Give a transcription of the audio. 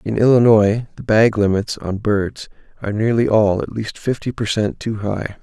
In Illinois, the bag limits on birds are nearly all at least 50% too high.